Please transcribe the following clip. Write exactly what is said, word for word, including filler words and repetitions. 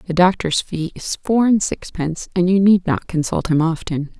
The doctor's fee is four and sixpence, and you need not consult him often.